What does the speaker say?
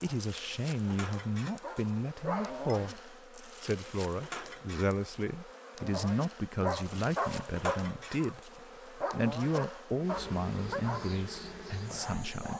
"It is a shame you have not been let in before," said Flora, zealously. "It is not because you like me better than you did, that you are all smiles and grace and sunshine.